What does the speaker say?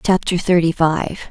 Chapter 35.